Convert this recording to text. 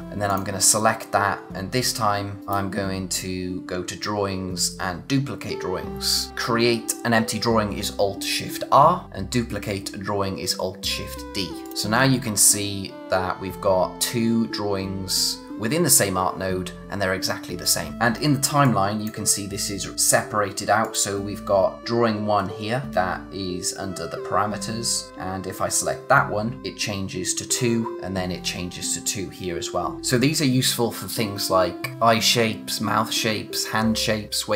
and then I'm going to select that, and this time I'm going to go to drawings and duplicate drawings. Create an empty drawing is Alt-Shift-R, and duplicate a drawing is Alt-Shift-D. So now you can see that we've got 2 drawings within the same art node, and they're exactly the same. And in the timeline, you can see this is separated out. So we've got drawing 1 here that is under the parameters. And if I select that one, it changes to 2, and then it changes to 2 here as well. So these are useful for things like eye shapes, mouth shapes, hand shapes,